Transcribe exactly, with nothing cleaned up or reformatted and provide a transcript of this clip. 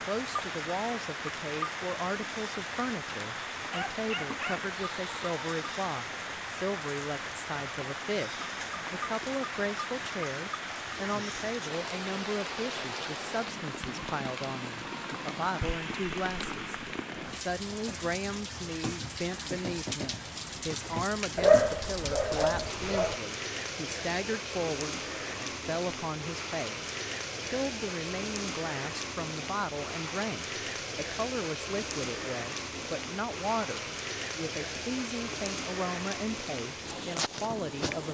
Close to the walls of the cage were articles of furniture, a table covered with a silvery cloth, silvery like the sides of a fish, a couple of graceful chairs, and on the table a number of dishes with substances piled on them, a bottle and two glasses. Suddenly Graham's knees bent beneath him. His arm against the pillar collapsed limply. He staggered forward and fell upon his face, filled the remaining glass from the bottle and drank. A colorless liquid it was, but not water, with a pleasing faint aroma and taste, and a quality of